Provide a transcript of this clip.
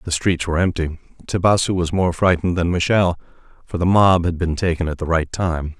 The streets were empty. Tibasu was more frightened than Michelle, for the mob had been taken at the right time.